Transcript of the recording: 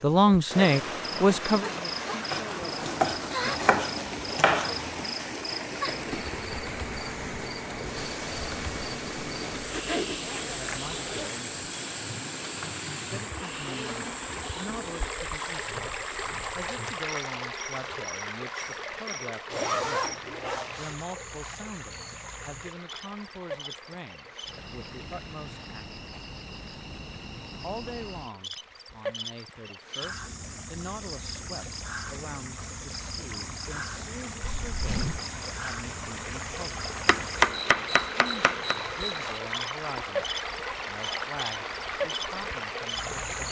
The long snake was covered. As if to go along this plateau in which the telegraph where multiple soundings have given the contours of its range with the utmost accuracy. All day long, on May 31st, the Nautilus swept around the sea in a series of circles having infinite color. Visible on the horizon, and our flag is flapping from the